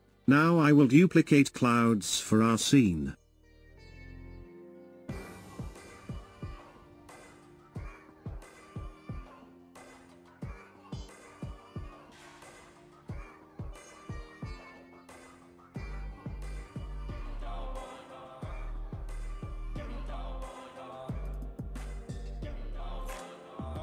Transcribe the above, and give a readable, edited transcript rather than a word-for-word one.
Now I will duplicate clouds for our scene.